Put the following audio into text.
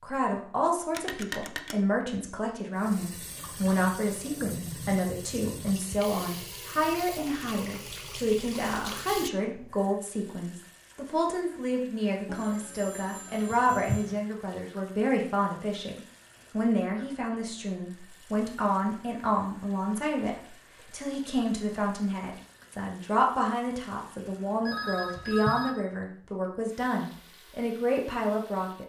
A crowd of all sorts of people and merchants collected round him. One offered a sequin, another 2, and so on, higher and higher, till he came to 100 gold sequins. The Fultons lived near the Conestoga, and Robert and his younger brothers were very fond of fishing. When there, he found the stream, went on and on alongside of it, till he came to the fountainhead. Sun dropped behind the tops of the walnut groves beyond the river. The work was done, and a great pile of rock